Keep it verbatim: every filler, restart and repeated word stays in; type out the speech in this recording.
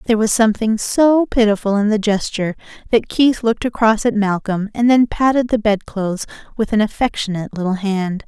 There was something so pitiful in the gesture that Keith looked across at Malcolm and then patted the bedclothes with an affectionate little hand.